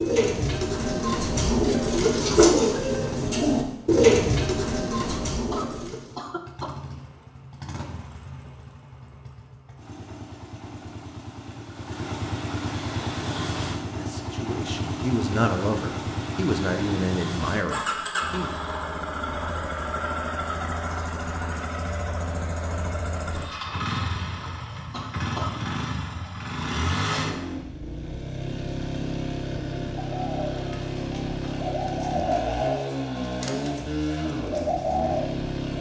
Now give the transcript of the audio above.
He was not a lover. He was not even an admirer.